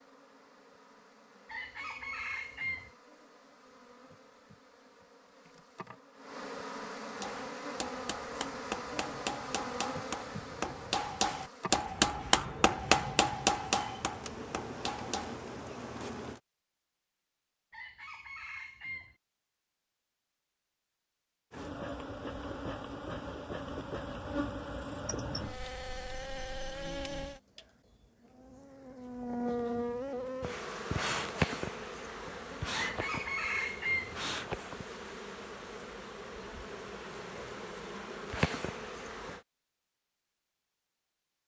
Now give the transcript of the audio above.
(no speech)